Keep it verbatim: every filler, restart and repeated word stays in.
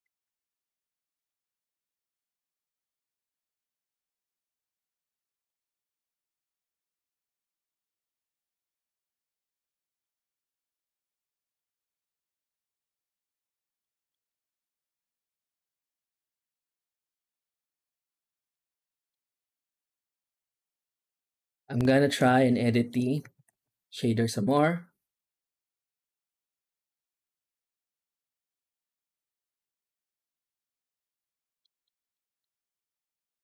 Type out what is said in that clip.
I'm gonna try and edit the shader some more.